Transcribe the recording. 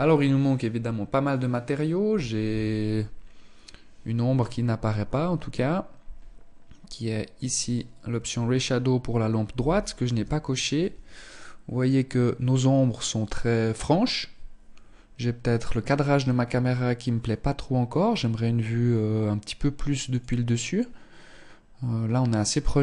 Alors il nous manque évidemment pas mal de matériaux. J'ai une ombre qui n'apparaît pas en tout cas, qui est ici l'option Reshadow pour la lampe droite que je n'ai pas coché. Vous voyez que nos ombres sont très franches. J'ai peut-être le cadrage de ma caméra qui me plaît pas trop encore. J'aimerais une vue un petit peu plus depuis le dessus. Là on est assez proche